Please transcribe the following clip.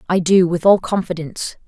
I do with all confidence.